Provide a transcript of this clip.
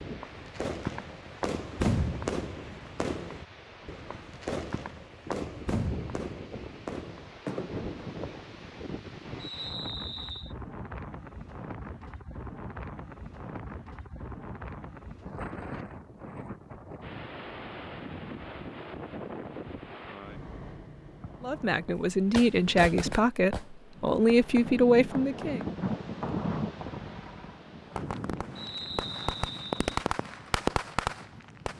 Love Magnet was indeed in Shaggy's pocket, only a few feet away from the king.